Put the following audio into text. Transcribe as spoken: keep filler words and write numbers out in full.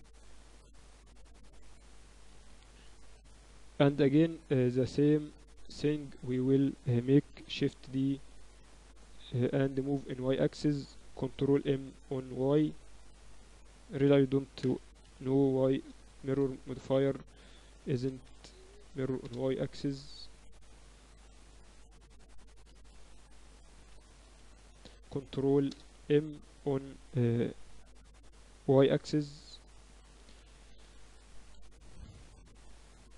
and again uh, the same thing, we will uh, make shift D uh, and move in Y axis, control M on Y. Really I don't know why mirror modifier isn't mirror on Y axis. Control M on uh, Y axis.